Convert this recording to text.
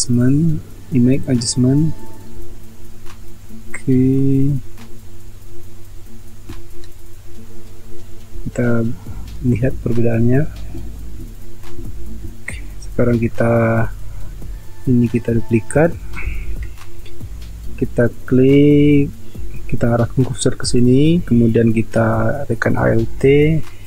image adjustment. Oke, kita lihat perbedaannya. Oke, sekarang kita duplikat, kita klik, kita arahkan cursor ke sini, kemudian kita tekan Alt,